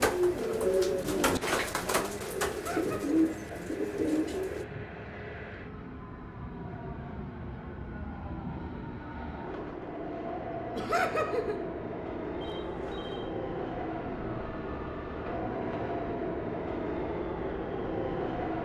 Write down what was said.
(no speech)